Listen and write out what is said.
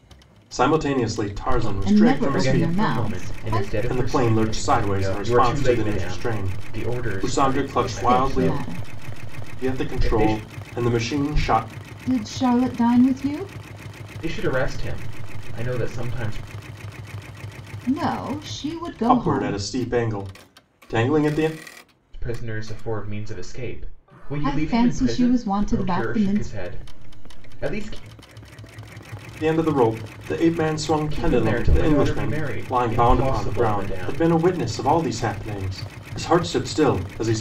Simultaneously, Tarzan was dragged from his feet, and the plane lurched sideways in response to the initial strain. Usandra clutched wildly at the control, and the machine shot. Did Charlotte dine with you? They should arrest him. I know that sometimes... No, she would go upward at a steep angle. Dangling at the end. Prisoners afford means of escape. Will you leave him in prison? She was wanted about the mince. At least... At the end of the rope, the ape-man swung pendulum to the Englishman, lying bound upon the ground, had been a witness of all these happenings. His heart stood still as he